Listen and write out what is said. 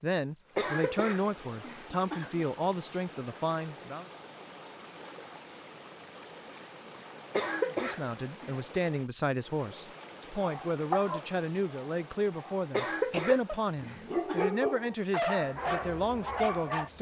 Then, when they turned northward, Tom could feel all the strength of the fine, dismounted and was standing beside his horse. The point where the road to Chattanooga lay clear before them had been upon him. It had never entered his head that their long struggle against